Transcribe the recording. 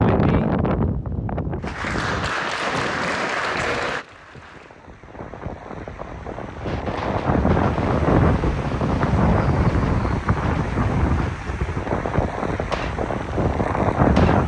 (no speech)